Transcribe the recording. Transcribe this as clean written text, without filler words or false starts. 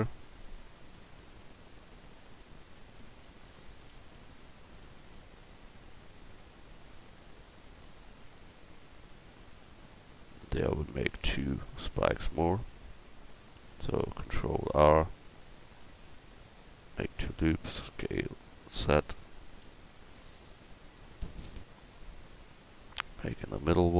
There would make 2 spikes more. So Control R, make 2 loops, scale set, make in the middle